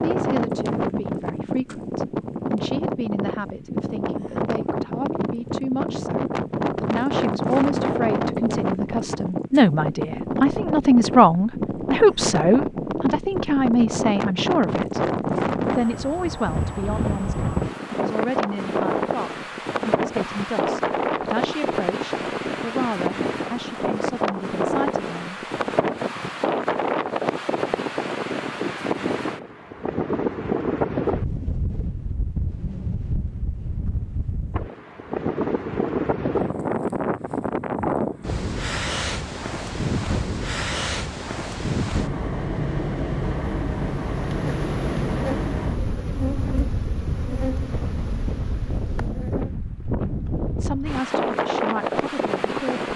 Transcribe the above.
These hitherto had been very frequent, and she had been in the habit of thinking that they could hardly be too much so, that now she was almost afraid to continue the custom. No, my dear, I think nothing is wrong. I hope so, and I think I may say I'm sure of it. Then it's always well to be on one's guard. It was already nearly 5 o'clock, and it was getting dusk, but as she approached, or rather, as she came suddenly within sight of them, something as to which she might probably have called